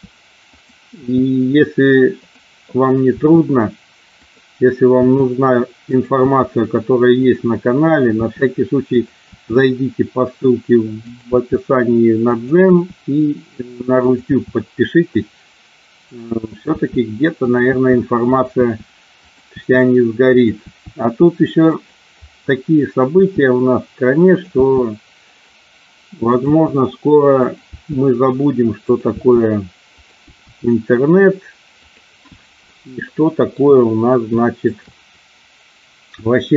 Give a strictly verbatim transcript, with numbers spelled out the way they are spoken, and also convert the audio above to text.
И если вам не трудно, если вам нужна информация, которая есть на канале, на всякий случай зайдите по ссылке в описании на Дзен и на Рутюб подпишитесь. Все-таки где-то, наверное, информация вся не сгорит. А тут еще такие события у нас в стране, что, возможно, скоро мы забудем, что такое интернет и что такое у нас, значит, вообще